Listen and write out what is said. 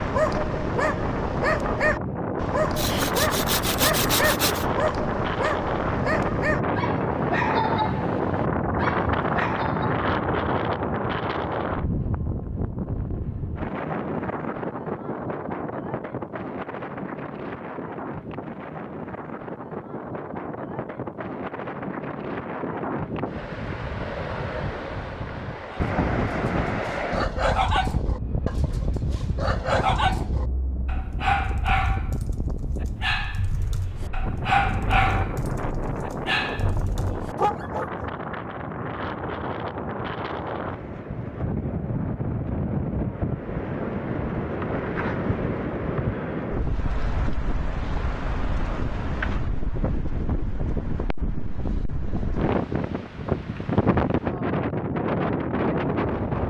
(no speech)